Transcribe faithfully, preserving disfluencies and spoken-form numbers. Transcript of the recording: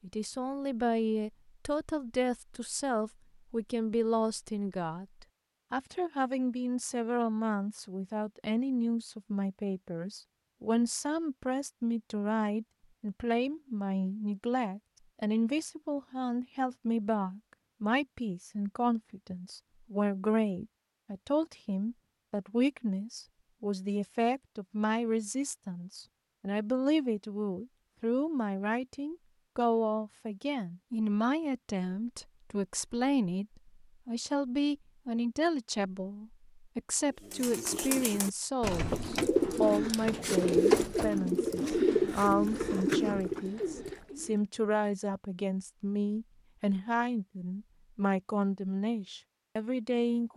It is only by a total death to self we can be lost in God. After having been several months without any news of my papers, when some pressed me to write and blame my neglect, an invisible hand held me back. My peace and confidence were great. I told him that weakness was the effect of my resistance, and I believe it would, through my writing, go off again. In my attempt to explain it, I shall be unintelligible, except to experienced souls. All my prayers, penances, alms, and charities seem to rise up against me and heighten my condemnation. Every day